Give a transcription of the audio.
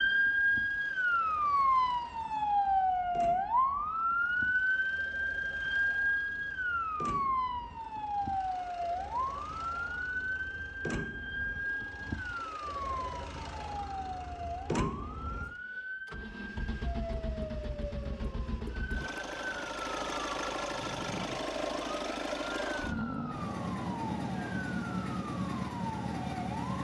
(no speech)